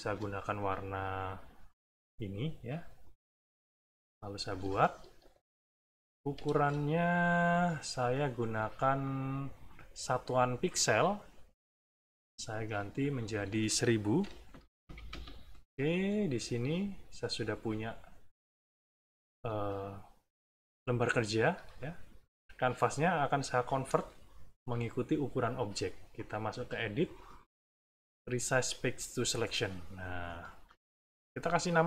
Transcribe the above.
Saya gunakan warna ini ya. Lalu saya buat. Ukurannya saya gunakan satuan piksel. Saya ganti menjadi 1000. Oke, di sini saya sudah punya lembar kerja ya. Kanvasnya akan saya convert mengikuti ukuran objek. Kita masuk ke edit, resize page to selection. Nah, kita kasih nama